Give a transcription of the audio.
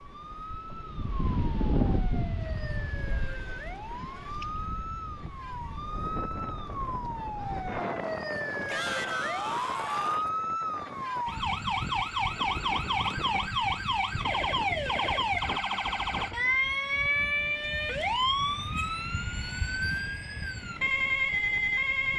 (no speech)